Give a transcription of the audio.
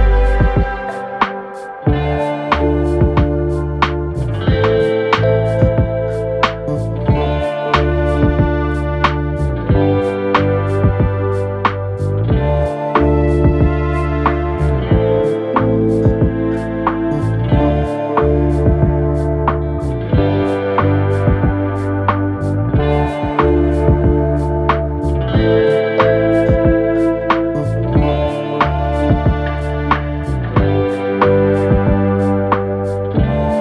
(no speech)